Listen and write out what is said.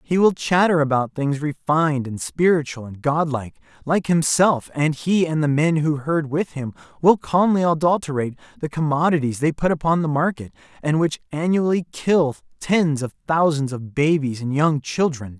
He will chatter about things refined and spiritual and godlike, like himself, and he and the men who herd with him will calmly adulterate the commodities they put upon the market, and which annually kill tens of thousands of babies and young children.